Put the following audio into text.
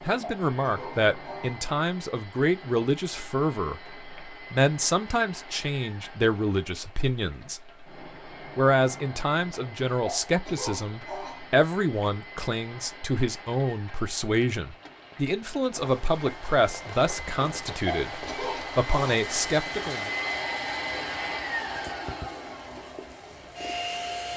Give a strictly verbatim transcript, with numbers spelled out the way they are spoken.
has been remarked that in times of great religious fervor men sometimes change their religious opinions, whereas in times of general skepticism everyone clings to his own persuasion. The influence of a public press thus constituted upon a skeptical